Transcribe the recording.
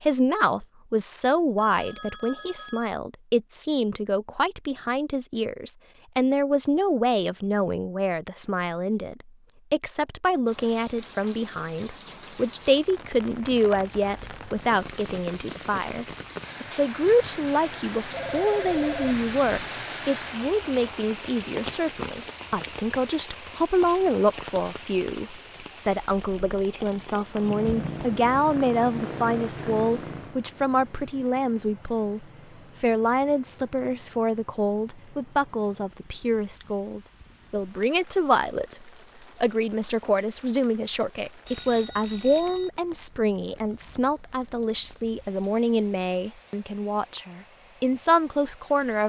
His mouth was so wide that when he smiled, it seemed to go quite behind his ears, and there was no way of knowing where the smile ended, except by looking at it from behind, which Davy couldn't do as yet without getting into the fire. If they grew to like you before they knew who you were, it would make things easier, certainly. I think I'll just hop along and look for a few, said Uncle Wiggily to himself one morning. A gown made of the finest wool, which from our pretty lambs we pull, fair lined slippers for the cold, with buckles of the purest gold. We'll bring it to Violet, agreed Mr. Cordis, resuming his shortcake. It was as warm and springy and smelt as deliciously as a morning in May. One can watch her, in some close corner of